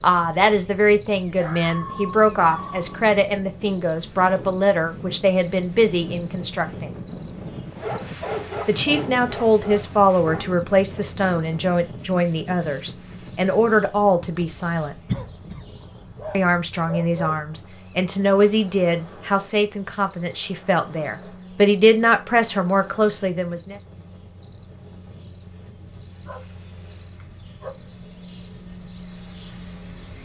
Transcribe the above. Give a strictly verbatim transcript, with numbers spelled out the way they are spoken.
Ah, that is the very thing, good men," he broke off as Kreta and the Fingoes brought up a litter which they had been busy in constructing. The chief now told his follower to replace the stone and jo- join the others, and ordered all to be silent. Armstrong in his arms, and to know as he did how safe and confident she felt there, but he did not press her more closely than was necessary.